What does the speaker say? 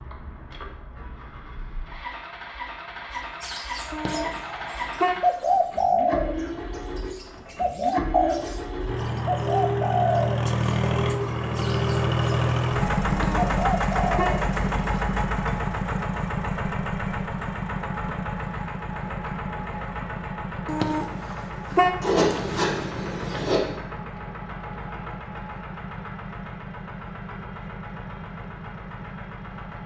(no speech)